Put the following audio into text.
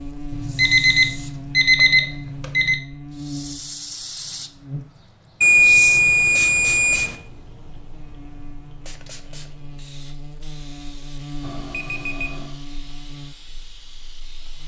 (no speech)